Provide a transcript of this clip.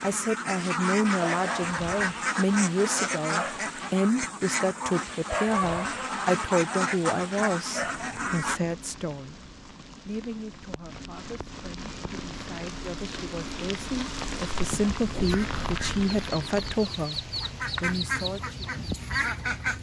I said I had known her lodging well many years ago, and with that to prepare her, I told her who I was. Her sad story. Leaving it to her father's friends to decide whether she was worthy of the sympathy which he had offered to her when he thought she